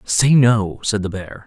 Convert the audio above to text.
"Say no," said the bear.